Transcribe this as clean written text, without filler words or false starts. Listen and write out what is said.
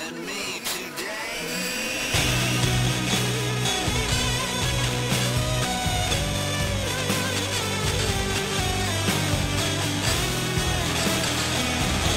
(no speech)